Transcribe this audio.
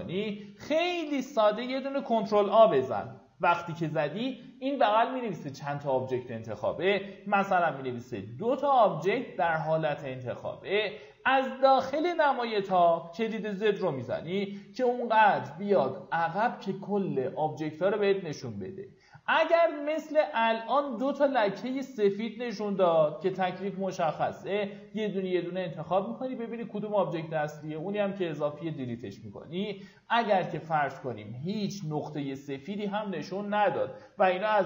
خیلی ساده یه دونه کنترل آ بزن. وقتی که زدی این بغل می‌نویسه چند تا آبجکت انتخابه، مثلا می‌نویسه 2 تا آبجکت در حالت انتخابه. از داخل نمایت‌ها کلید زد رو میزنی که اونقدر بیاد عقب که کل آبجکت‌ها رو بهت نشون بده. اگر مثل الان 2 تا لکه سفید نشون داد که تکلیف مشخصه، یه دونه انتخاب میکنی ببینی کدوم آبجکت اصلیه، اونی هم که اضافی دیلیتش میکنی. اگر که فرض کنیم هیچ نقطه سفیدی هم نشون نداد و اینا از